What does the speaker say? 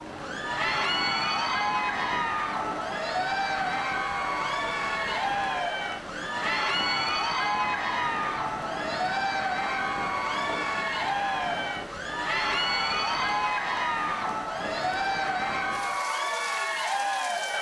(no speech)